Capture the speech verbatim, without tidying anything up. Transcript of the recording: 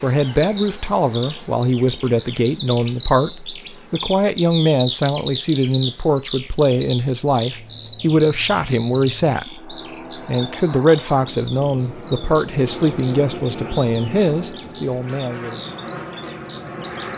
For had Bad Rufe Tolliver, while he whispered at the gate, known the part, the quiet young man silently seated in the porch would play in his life, he would have shot him where he sat. And could the Red Fox have known the part his sleeping guest was to play in his, the old man would have...